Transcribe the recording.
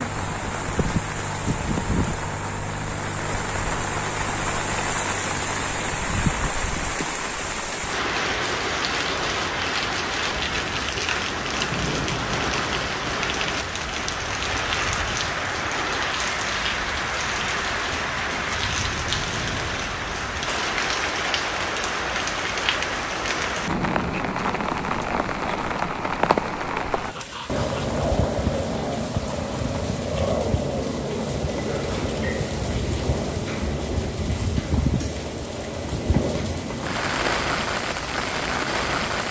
(no speech)